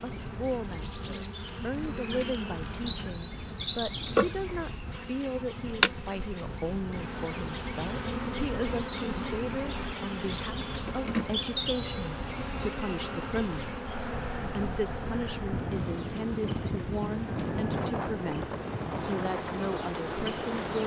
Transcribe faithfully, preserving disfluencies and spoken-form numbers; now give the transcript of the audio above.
A schoolmaster earns a living by teaching, but he does not feel that he is fighting only for himself. He is a crusader on behalf of education. To punish the criminal. And this punishment is intended to warn and to prevent, so that no other person will